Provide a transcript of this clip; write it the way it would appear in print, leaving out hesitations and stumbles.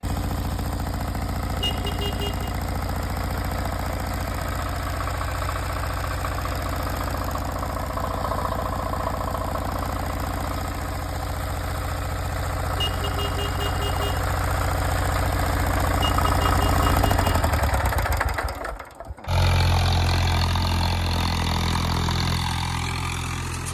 (no speech)